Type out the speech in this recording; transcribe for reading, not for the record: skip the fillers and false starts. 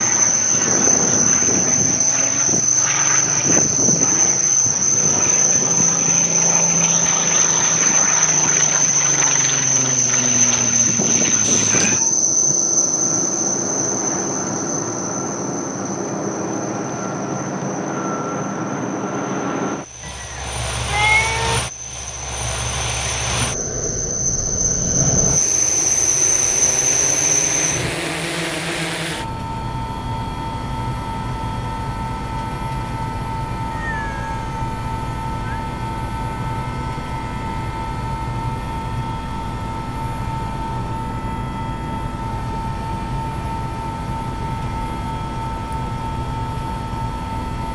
(no speech)